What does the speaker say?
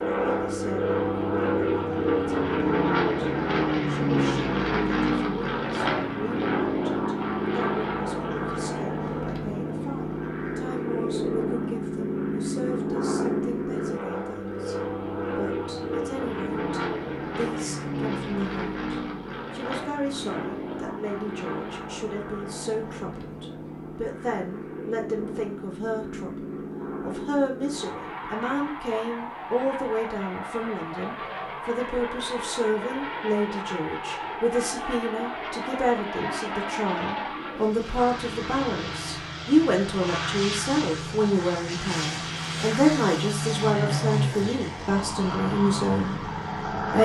Should have been so troubled, but then let them think of her trouble, of her misery. A man came all the way down from London for the purpose of serving Lady George with a subpoena to give evidence at the trial on the part of the Baroness. You went on up to yourself when you were in town, and then I just as well have sent for you, Glastonbury in his own.